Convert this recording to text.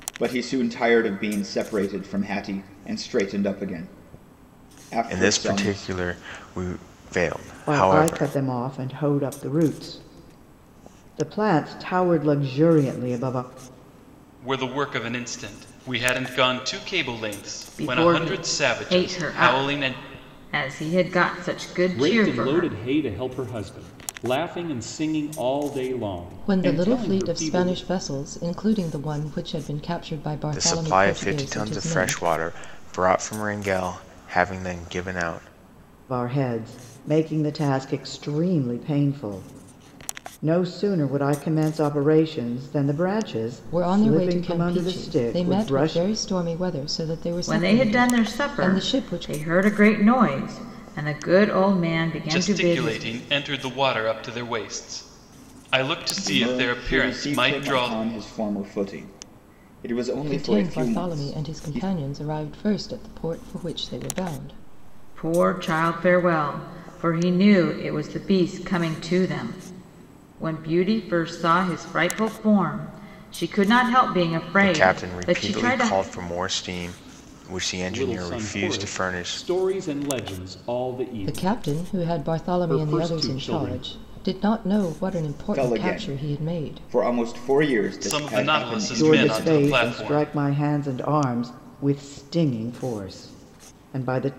But he soon tired of being separated from Hattie and straightened up again. In this particular, we failed. While I cut them off and hoed up the roots. The plants towered luxuriantly above a... Were the work of an instant. We hadn't gone 2 cable lengths when 100 savages howling and... As he had got such good cheer for her. Loaded hay to help her husband, laughing and singing all day long. When the little fleet of Spanish vessels, including the one which had been captured by Bartholomew, the supply of 50 tons of fresh water brought from Rangel, having then given out. Our heads, making the task extremely painful. No sooner would I commence operations than the branches, were on their way to Campeche. They met with very stormy weather, so that they were separated. When they had done their supper, and the ship which they heard a great noise, and the good old man began gesticulating entered the water up to their waists. I looked to see if their appearance might draw on his former footing. It was only for a few months. Bartholomew and his companions arrived first at the port for which they were bound. Poor child farewell, for he knew it was the beast coming to them. When Beauty first saw his frightful form, she could not help being afraid. The captain repeatedly called for more steam, which the engineer refused to furnish. Stories and legends all the evening. The captain, who had Bartholomew and the others in charge, did not know what an important capture he had made. For almost 4 years, some of the Nautilus's men onto the platform. Strike my hands and arms with stinging force, and by the